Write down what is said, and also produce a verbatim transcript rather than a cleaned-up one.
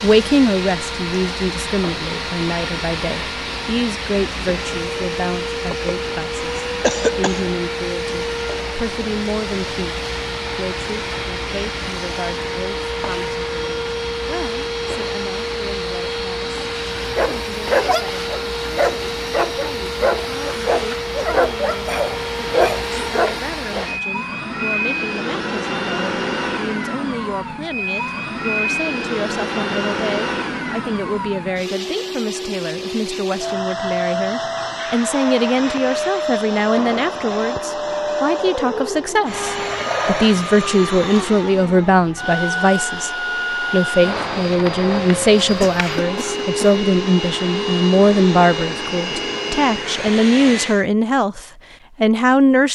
Waking or rest he used indiscriminately by night or by day. These great virtues were balanced by great vices, inhuman cruelty, perfidy more than truth, no truth, no faith, no regard to oaths, promises, or words. Well, said Emma, who in the right house. I rather imagine you're making the baptism means only you're planning it. You're saying to yourself one little day, I think it would be a very good thing for Miss Taylor if Mister Weston were to marry her, and saying it again to yourself every now and then afterwards. Why do you talk of success? But these virtues were infinitely overbalanced by his vices. No faith, no religion, insatiable avarice, exorbitant ambition, and more than barbarous cruelty. Attach and amuse her in health, and how nurse